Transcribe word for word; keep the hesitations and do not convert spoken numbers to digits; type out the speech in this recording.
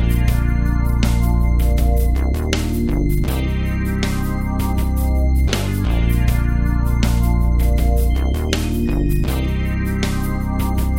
(no speech)